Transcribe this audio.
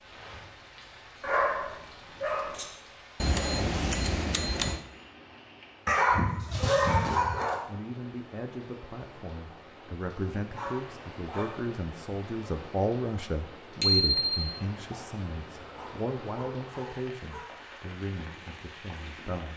And even the edge of the platform, the representatives of the workers and soldiers of all Russia waited in anxious silence or wild exultation, the ringing of the train's bell.